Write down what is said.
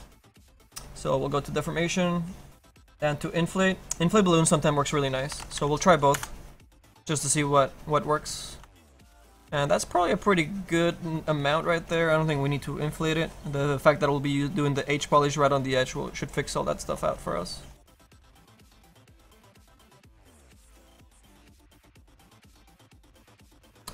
So we'll go to deformation and to inflate. Inflate balloon sometimes works really nice. So we'll try both just to see what works. And that's probably a pretty good amount right there. I don't think we need to inflate it. The fact that we'll be doing the H polish right on the edge should fix all that stuff out for us.